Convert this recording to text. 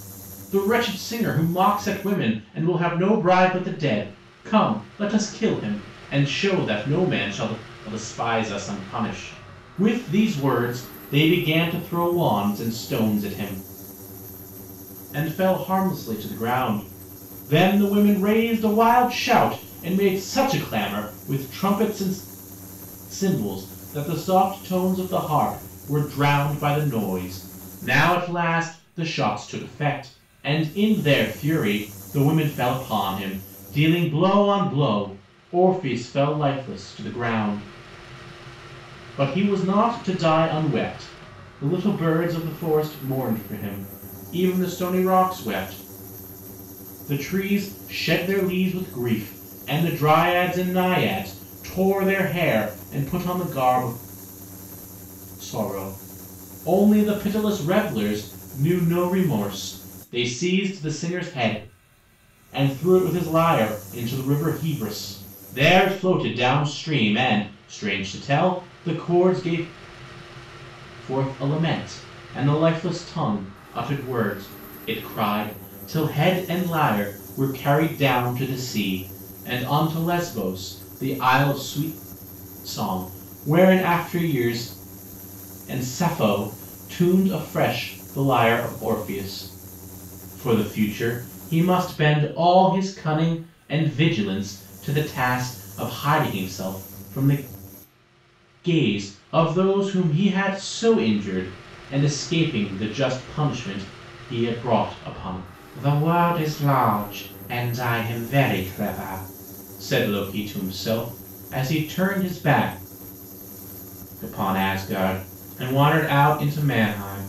The wretched singer who mocks at women and will have no bride but the dead. Come, let us kill him, and show that no man shall despise us unpunished." With these words they began to throw wands and stones at him, and fell harmlessly to the ground. Then the women raised a wild shout and made such a clamor with trumpets and cymbals that the soft tones of the harp were drowned by the noise. Now at last the shots took effect, and in their fury the women fell upon him, dealing blow on blow. Orpheus fell lifeless to the ground. But he was not to die unwept. The little birds of the forest mourned for him. Even the stony rocks wept. The trees shed their leaves with grief, and the dryads and naiads tore their hair and put on the garb of sorrow. Only the pitiless revelers knew no remorse. They seized the singer's head and threw it with his lyre into the river Hebrus. There it floated downstream, and, strange to tell, the chords gave forth a lament, and the lifeless tongue uttered words. It cried, till head and lyre were carried down to the sea, and unto Lesbos, the isle of sweet song, where in after years and Sappho tuned afresh the lyre of Orpheus. For the future he must bend all his cunning and vigilance to the task of hiding himself from the gaze of those whom he had so injured, and escaping the just punishment he had brought upon. "The world is large, and I am very clever," said Loki to himself as he turned his back upon Asgard and wandered out into Manheim.